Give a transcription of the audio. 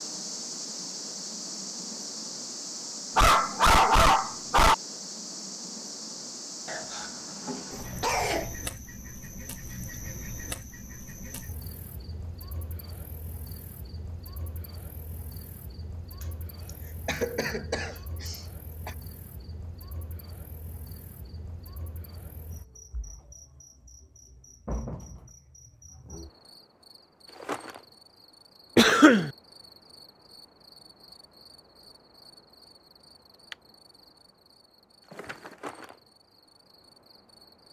(no speech)